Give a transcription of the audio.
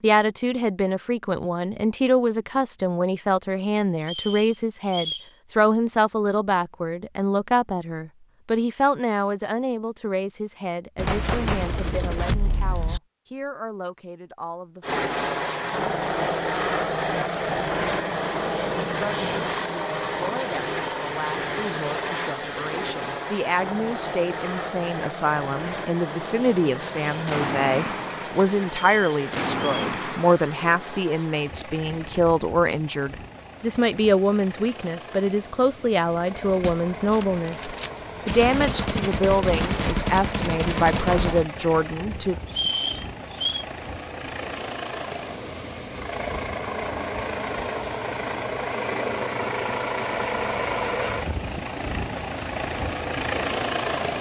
The attitude had been a frequent one, and Tito was accustomed, when he felt her hand there, to raise his head, throw himself a little backward, and look up at her. But he felt now as unable to raise his head as if her hand had been a leaden cowl. Here are located all of the resort of desperation. The Agnew State Insane Asylum in the vicinity of San Jose was entirely destroyed, more than half the inmates being killed or injured. This might be a woman's weakness, but it is closely allied to a woman's nobleness. The damage to the buildings is estimated by President Jordan to